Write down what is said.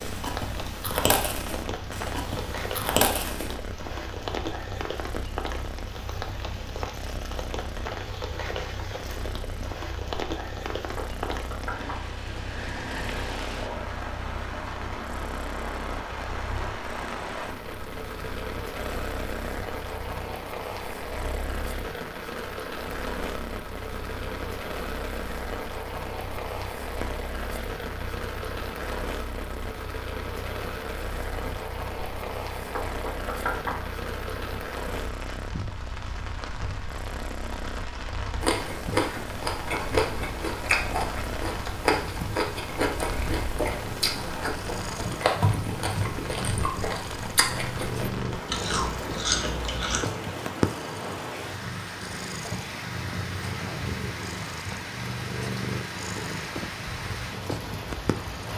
(no speech)